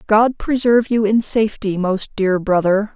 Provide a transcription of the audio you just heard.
God preserve you in safety, most dear brother.